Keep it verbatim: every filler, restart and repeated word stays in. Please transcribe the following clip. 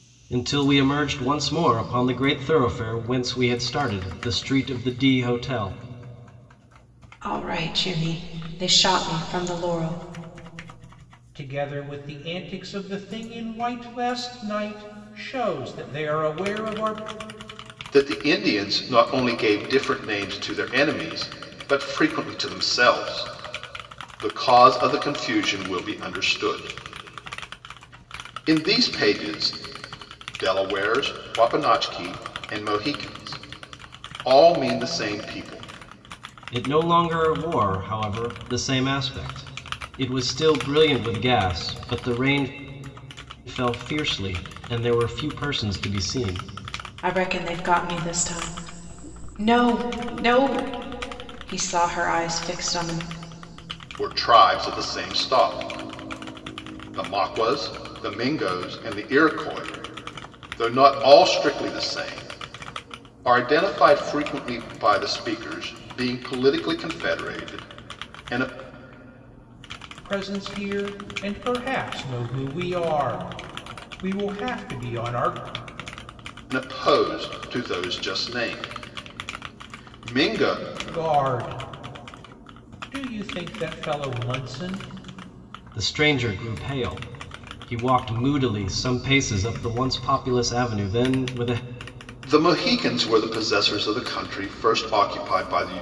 until we emerged once more upon the great thoroughfare whence we had started, the street of the D Hotel. All right, Jimmy. They shot me from the Laurel. Together with the antics of the Thing in White last night, shows that they are aware of our... That the Indians not only gave different names to their enemies, but frequently to themselves. The cause of the confusion will be understood. In these pages, Delawares, Wapanachki, and Mohicans all mean the same people. It no longer wore, however, the same aspect. It was still brilliant with gas, but the rain fell fiercely, and there were few persons to be seen. I reckon they've got me this time. No, no! He saw her eyes fixed on them. Were tribes of the same stock. The Maquas, the Mingos, and the Iroquois, though not all strictly the same, are identified frequently by the speakers being politically confederated and a presence here, and perhaps know who we are. We will have to be on our and opposed to those just named. Minga guard. Do you think that fellow Munson? The stranger grew pale. He walked moodily some paces up the once populous avenue, then with a... The Mohicans were the possessors of the country first occupied by the